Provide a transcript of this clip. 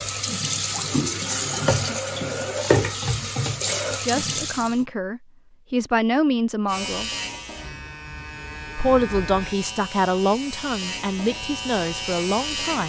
Just a common cur, he is by no means a mongrel. Poor little donkey stuck out a long tongue and licked his nose for a long time